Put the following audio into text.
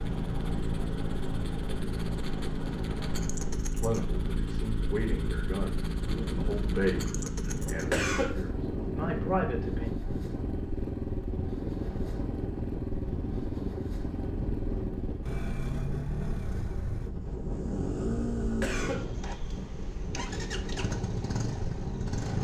Waiting their gun in the whole bay. My private opinion.